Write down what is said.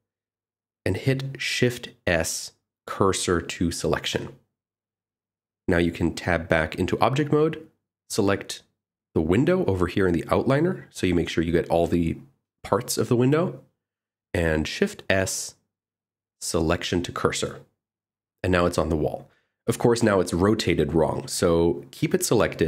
and hit Shift-S cursor to selection. Now you can tab back into object mode, select the window over here in the outliner, so you make sure you get all the parts of the window, and Shift-S, selection to cursor. And now it's on the wall. Of course, now it's rotated wrong, so keep it selected